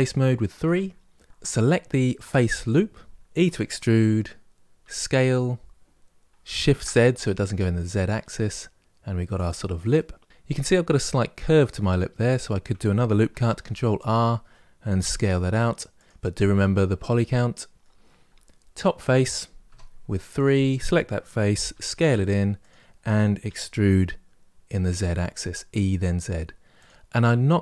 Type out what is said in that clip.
face mode with 3, select the face loop, E to extrude, scale, Shift Z so it doesn't go in the Z axis, and we've got our sort of lip. You can see I've got a slight curve to my lip there, so I could do another loop cut, Control R, and scale that out, but do remember the poly count. Top face with 3, select that face, scale it in, and extrude in the Z axis, E then Z. And I'm not